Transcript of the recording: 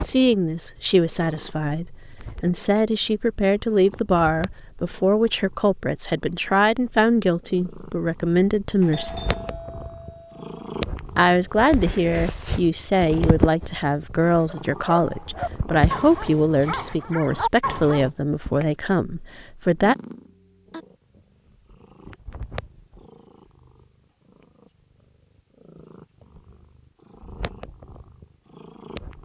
Seeing this, she was satisfied, and said as she prepared to leave the bar, before which her culprits had been tried and found guilty, but recommended to mercy, "I was glad to hear you say you would like to have girls at your college, but I hope you will learn to speak more respectfully of them before they come, for that..."